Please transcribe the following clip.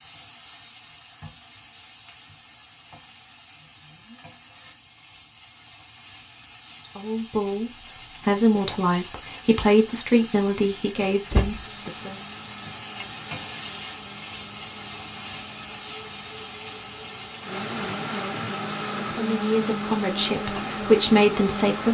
Old Bull has immortalized. He played the street melody he gave them the first. From the years of comradeship which made them sacred.